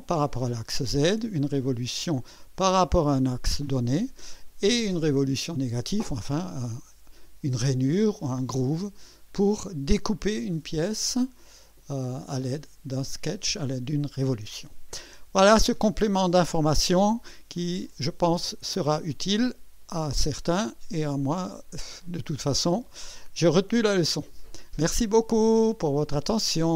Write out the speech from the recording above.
par rapport à l'axe Z, une révolution par rapport à un axe donné, et une révolution négative, enfin une rainure ou un groove, pour découper une pièce à l'aide d'un sketch, à l'aide d'une révolution. Voilà ce complément d'information qui, je pense, sera utile à certains et à moi. De toute façon, j'ai retenu la leçon. Merci beaucoup pour votre attention.